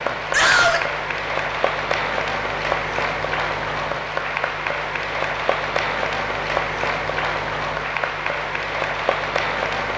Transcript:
(no speech)